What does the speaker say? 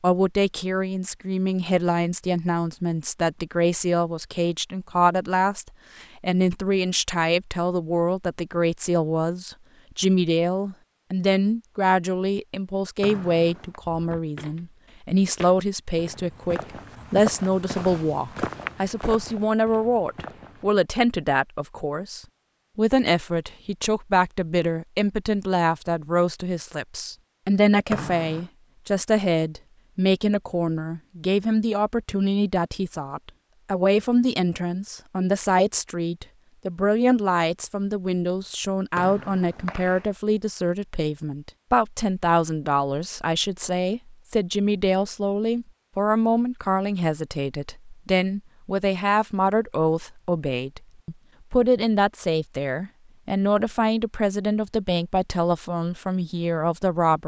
or would they carry in screaming headlines the announcements that the gray seal was caged and caught at last, and in 3-inch type tell the world that the great seal was Jimmie Dale? And then, gradually, impulse gave way to calmer reason, and he slowed his pace to a quick, less noticeable walk. "I suppose you want a reward? We'll attend to that, of course." With an effort, he choked back the bitter, impotent laugh that rose to his lips. And then a cafe, just ahead, making a corner, gave him the opportunity that he sought. Away from the entrance, on the side street, the brilliant lights from the windows shone out on a comparatively deserted pavement. "About $10,000, I should say," said Jimmie Dale slowly. For a moment Carling hesitated, then, with a half-muttered oath, obeyed. "Put it in that safe there, and notifying the president of the bank by telephone from here of the robbery